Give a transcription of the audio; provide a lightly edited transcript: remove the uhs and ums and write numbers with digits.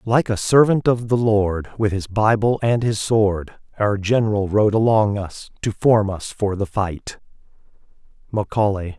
Like a servant of the Lord, with his Bible and his sword, our general rode along us to form us for the fight. Macaulay.